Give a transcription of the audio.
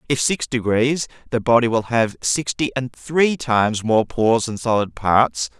If 6 degrees, the body will have 60 and 3 times more pores and solid parts